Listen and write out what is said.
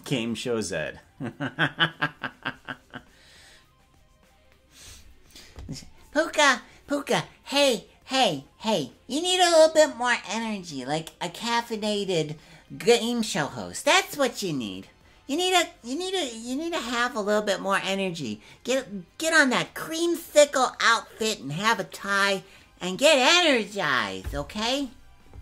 Game Show Zed. Puka, hey, you need a little bit more energy, like a caffeinated game show host. That's what you need. You need to have a little bit more energy. Get on that creamsicle outfit and have a tie and get energized, okay?